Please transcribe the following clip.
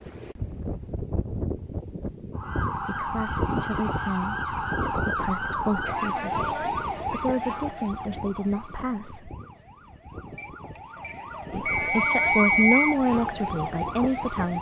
They clasped each other's hands. They pressed close to each other. But there was a distance which they did not pass. They set forth no more inexorably by any fatality.